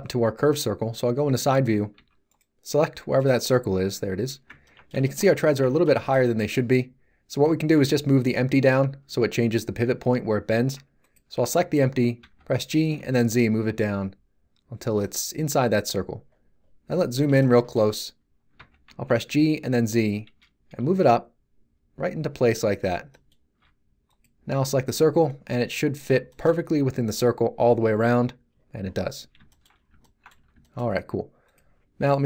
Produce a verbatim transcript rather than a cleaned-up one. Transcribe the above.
to our curve circle. So I'll go into side view, select wherever that circle is. There it is. And you can see our treads are a little bit higher than they should be. So what we can do is just move the empty down so it changes the pivot point where it bends. So I'll select the empty, press G, and then Z, move it down until it's inside that circle. Then let's zoom in real close. I'll press G and then Z and move it up right into place like that. Now I'll select the circle and it should fit perfectly within the circle all the way around, and it does. Alright, cool. Now let me